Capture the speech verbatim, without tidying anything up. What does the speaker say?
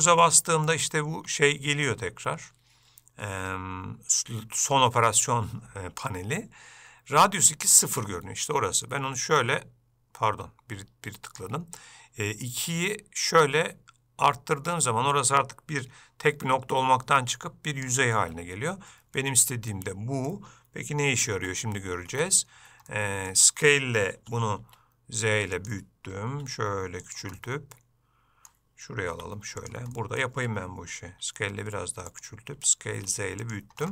bastığımda işte bu şey geliyor tekrar. Ee, son operasyon e, paneli. Radius iki sıfır görünüyor. İşte orası. Ben onu şöyle pardon bir, bir tıkladım. E, ikiyi şöyle arttırdığım zaman orası artık bir tek bir nokta olmaktan çıkıp bir yüzey haline geliyor. Benim istediğim de bu. Peki ne işe yarıyor? Şimdi göreceğiz. E, scale ile bunu Z ile büyüttüm. Şöyle küçültüp şuraya alalım şöyle. Burada yapayım ben bu işi. Scale ile biraz daha küçültüp Scale Z ile büyüttüm.